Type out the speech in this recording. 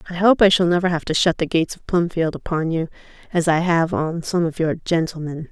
I hope I shall never have to shut the gates of Plumfield upon you, as I have on some of your gentlemen.